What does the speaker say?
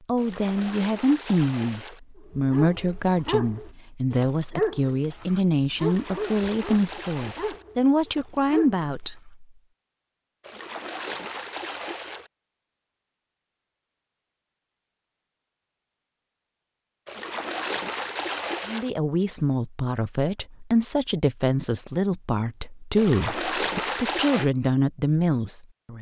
"Oh, then you haven't seen me," murmured her guardian, and there was a curious intonation of relief in his voice. "Then what you crying about?" Only a wee small part of it, and such a defenseless little part, too. It's the children down at the mills.